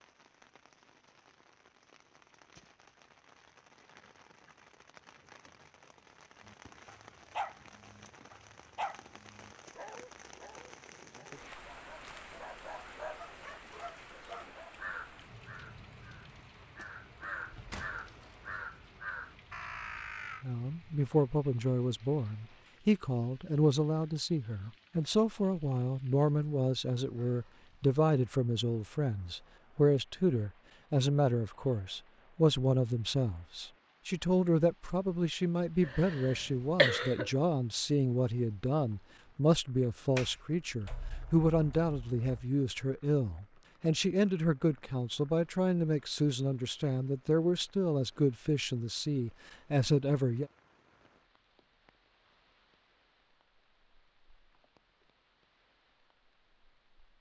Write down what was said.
Before Popenjoy was born, he called and was allowed to see her. And so for a while Norman was, as it were, divided from his old friends, whereas Tudor, as a matter of course, was one of themselves. She told her that probably she might be better as she was, that John, seeing what he had done, must be a false creature who would undoubtedly have used her ill. And she ended her good counsel by trying to make Susan understand that there were still as good fish in the sea as had ever yet.